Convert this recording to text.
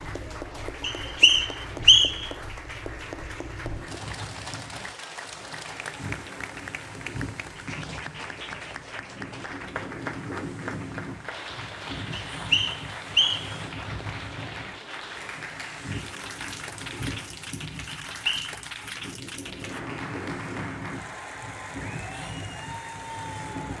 (no speech)